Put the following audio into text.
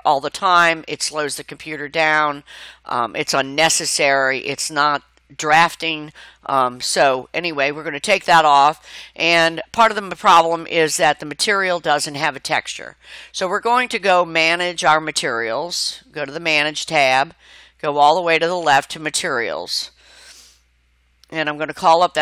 all the time. It slows the computer down. It's unnecessary. It's not drafting. So anyway, we're going to take that off. And part of the problem is that the material doesn't have a texture. So we're going to go manage our materials, go to the Manage tab, go all the way to the left to Materials. And I'm going to call up that